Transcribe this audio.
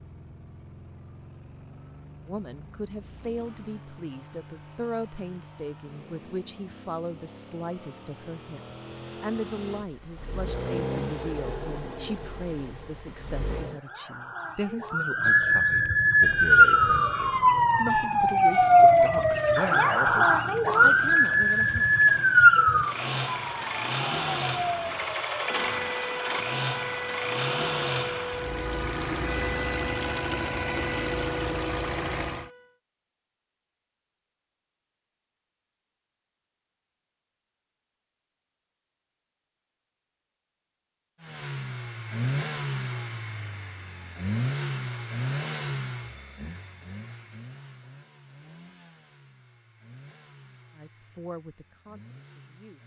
Woman could have failed to be pleased at the thorough painstaking with which he followed the slightest of her hints, and the delight his flushed face would reveal when she praised the success he had achieved. "There is no outside," said Vera impressively. "Nothing but a waste of dark, swirling waters." "I cannot live in a house." With the confidence of youth